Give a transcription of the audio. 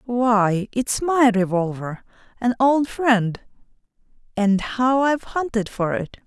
Why, it's my revolver, an old friend, and how I've hunted for it.